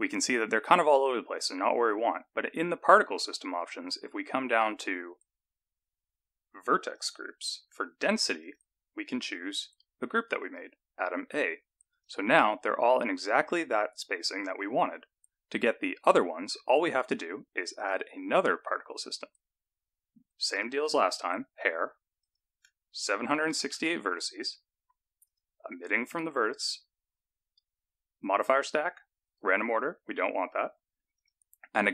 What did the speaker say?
we can see that they're kind of all over the place and not where we want. But in the particle system options, if we come down to vertex groups, for density, we can choose the group that we made, atom A. So now they're all in exactly that spacing that we wanted. To get the other ones, all we have to do is add another particle system. Same deal as last time, hair, 768 vertices, emitting from the vertex, modifier stack, random order, we don't want that,